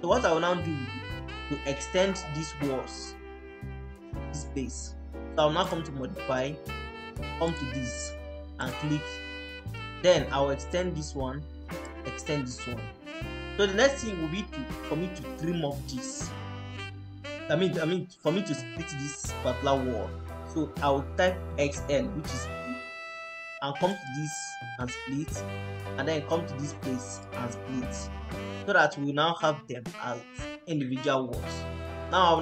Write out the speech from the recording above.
So what I will now do to extend this walls, this base. So I will now come to modify, come to this and click. Then I will extend this one, extend this one. So the next thing will be for me to trim off this. I mean for me to split this particular wall. So I will type XL, which is split, and come to this and split, and then come to this place and split, so that we now have them as individual walls. Now